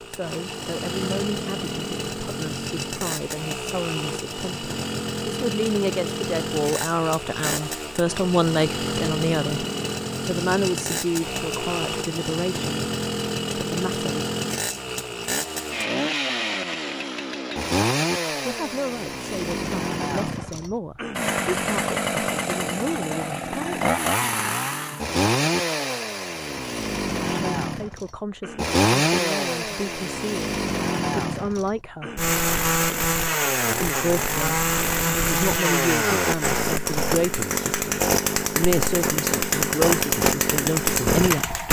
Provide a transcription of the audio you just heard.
So, though every moment agitated Putnam his pride and his sullenness of temper, he stood leaning against the dead wall hour after hour, first on one leg, then on the other, till the manor was subdued to a quiet deliberation. But the matter... We have no right to say what is not, less to say more. We can't get fatal consciousness to be concealed. It was unlike her. It was not many years that Anna said to the greatest. The mere circumstance of growth of it was no notice of any act.